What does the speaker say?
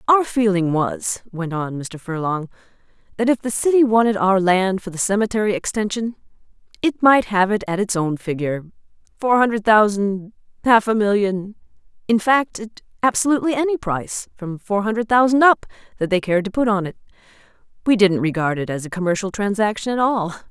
"Our feeling was," went on Mr. Furlong, "that if the city wanted our land for the cemetery extension, it might have it at its own figure. 400,000, $500,000. In fact, at absolutely any price, from 400,000 up, that they cared to put on it. We didn't regard it as a commercial transaction at all.